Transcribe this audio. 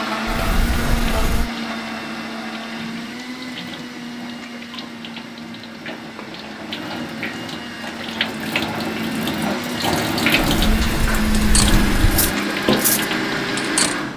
(no speech)